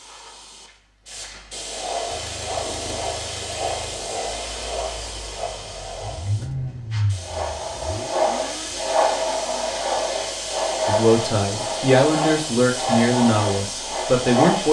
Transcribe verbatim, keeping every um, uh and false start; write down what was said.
Blow tide. The islanders lurked near the Nautilus, but they weren't